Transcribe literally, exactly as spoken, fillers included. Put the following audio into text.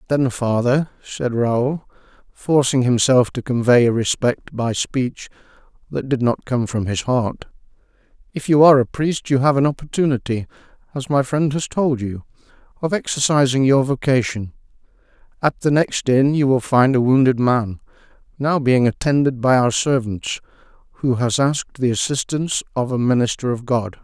"Then, father," said Raoul, forcing himself to convey a respect by speech that did not come from his heart, "if you are a priest, you have an opportunity, as my friend has told you, of exercising your vocation. At the next inn you will find a wounded man, now being attended by our servants, who has asked the assistance of a minister of God.